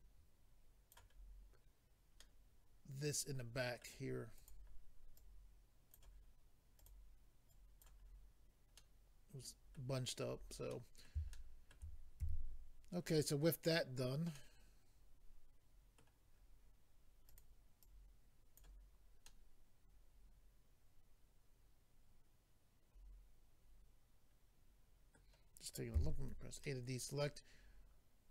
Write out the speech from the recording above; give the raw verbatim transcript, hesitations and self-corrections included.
this in the back here. It was bunched up. So okay, so with that done, just taking a look, I'm going to press A to deselect.